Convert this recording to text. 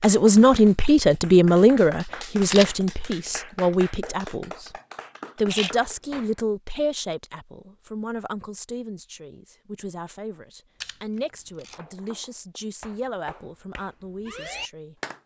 As it was not in Peter to be a malingerer, he was left in peace while we picked apples. There was a dusky little pear-shaped apple from one of Uncle Stephen's trees, which was our favourite, and next to it a delicious juicy yellow apple from Aunt Louise's tree.